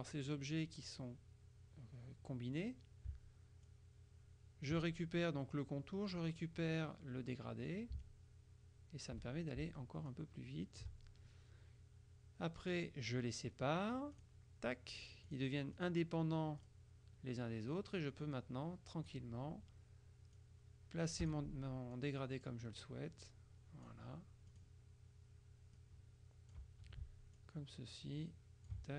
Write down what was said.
ces objets qui sont combinés. Je récupère donc le contour, je récupère le dégradé, et ça me permet d'aller encore un peu plus vite. Après, je les sépare, tac, ils deviennent indépendants les uns des autres, et je peux maintenant tranquillement placer mon dégradé comme je le souhaite. Voilà. Comme ceci.